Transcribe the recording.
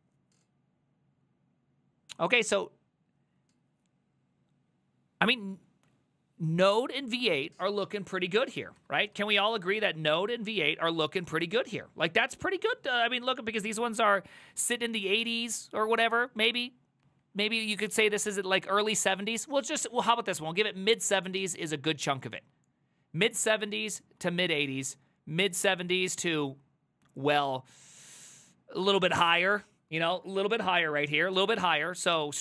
Okay, so, I mean, Node and V8 are looking pretty good here, right? Can we all agree that Node and V8 are looking pretty good here? Like, that's pretty good. I mean, look, because these ones are sitting in the 80s or whatever, maybe. Maybe you could say this is at like early 70s. Well, how about this one? We'll give it mid-70s is a good chunk of it. Mid-70s to mid-80s. Mid-70s to, well, a little bit higher. You know, a little bit higher right here. A little bit higher. So